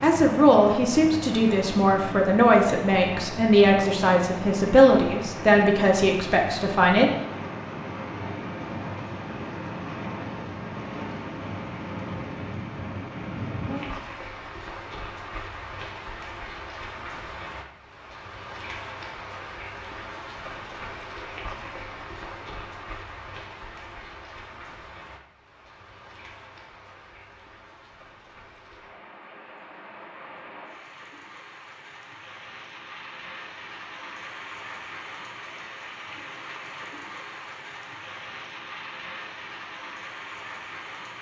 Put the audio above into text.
As a rule, he seems to do this more for the noise it makes and the exercise of his abilities than because he expects to find it.